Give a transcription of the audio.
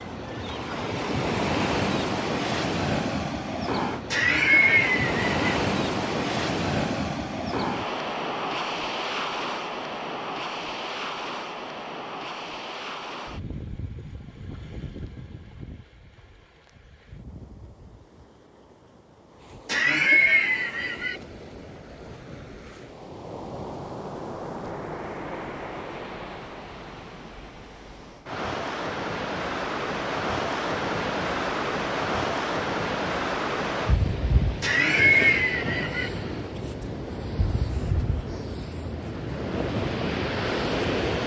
(no speech)